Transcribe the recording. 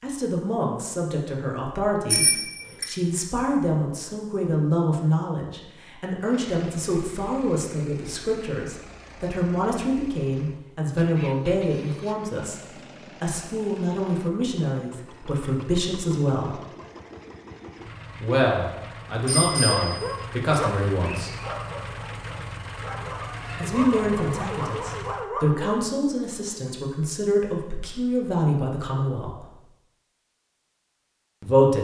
As to the monks subject to her authority, she inspired them with so great a love of knowledge and urged them to so thorough a study of the scriptures that her monastery became, as Venerable Bede informs us, a school not only for missionaries, but for bishops as well. Well, I do not know the customary ones. As we learn from Tacitus, their counsels and assistance were considered of peculiar value by the Commonwealth. Voted